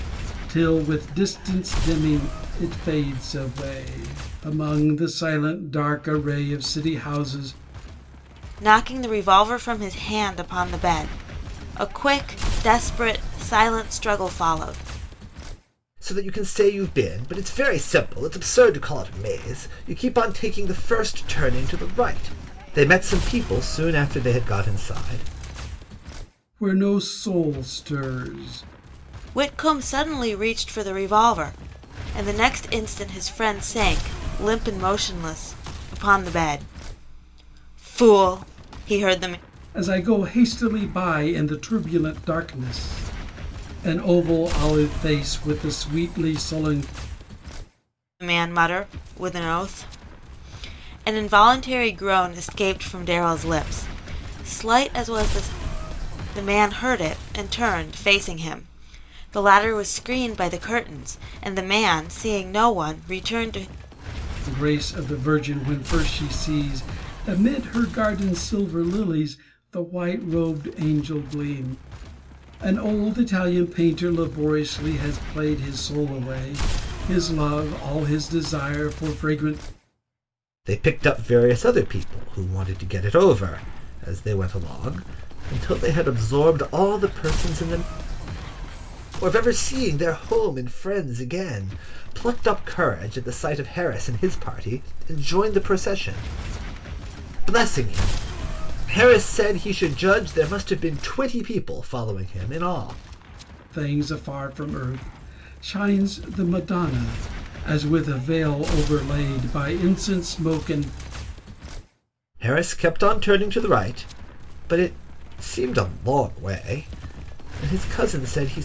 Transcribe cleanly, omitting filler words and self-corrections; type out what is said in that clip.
till with distance dimming it fades away. Among the silent dark array of city houses, knocking the revolver from his hand upon the bed. A quick, desperate, silent struggle followed. So that you can say you've been, but it's very simple. It's absurd to call it a maze. You keep on taking the first turning to the right. They met some people soon after they had got inside. Where no soul stirs. Whitcomb suddenly reached for the revolver, and the next instant his friend sank, limp and motionless, upon the bed. "Fool!" he heard them. As I go hastily by in the turbulent darkness, an oval olive face with a sweetly sullen, the man mutter with an oath. An involuntary groan escaped from Darrell's lips. Slight as was the man heard it and turned, facing him. The latter was screened by the curtains, and the man, seeing no one, returned to the grace of the Virgin when first she sees, amid her garden's silver lilies, the white-robed angel gleam. An old Italian painter laboriously has played his soul away, his love, all his desire for fragrant. They picked up various other people who wanted to get it over as they went along, until they had absorbed all the persons in them, or of ever seeing their home and friends again, plucked up courage at the sight of Harris and his party, and joined the procession. Blessing him, Harris said he should judge there must have been 20 people following him in all. Things afar from earth shines the Madonna, as with a veil overlaid by incense smoke and... Harris kept on turning to the right, but it seemed a long way, and his cousin said he